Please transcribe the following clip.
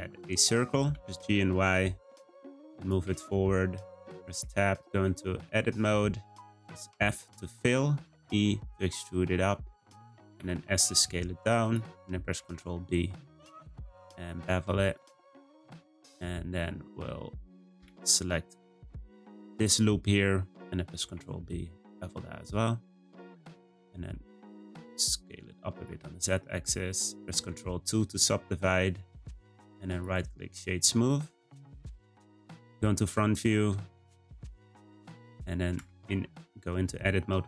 a circle, just G and Y, and move it forward. Press tab, go into edit mode, press F to fill, E to extrude it up, and then S to scale it down, and then press Ctrl B and bevel it. And then we'll select this loop here, and then press Ctrl B, bevel that as well. And then scale it up a bit on the Z axis, press Ctrl 2 to subdivide, and then right click Shade Smooth. Go into front view, and then go into edit mode